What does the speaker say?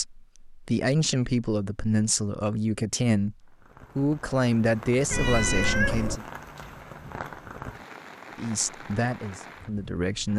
the ancient people of the peninsula of Yucatan, who claim that their civilization came to the east, that is, from the direction